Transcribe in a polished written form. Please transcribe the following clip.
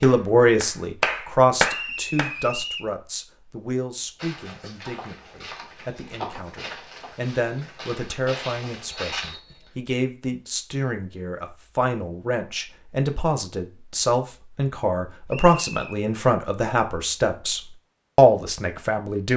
He laboriously crossed 2 dust ruts, the wheels squeaking indignantly at the encounter, and then, with a terrifying expression, he gave the steering gear a final wrench and deposited self and car approximately in front of the Happer steps. "All the Snake family do.